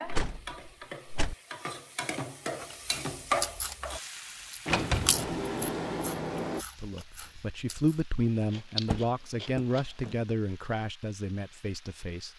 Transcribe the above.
But she flew between them, and the rocks again rushed together and crashed as they met face to face.